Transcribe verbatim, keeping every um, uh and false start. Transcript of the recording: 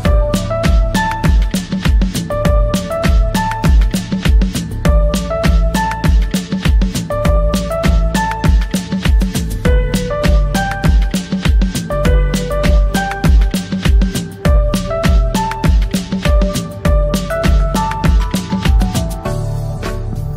(no speech)